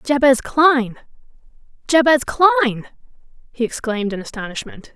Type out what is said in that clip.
Jabez Clyne! Jabez Clyne! He exclaimed in astonishment.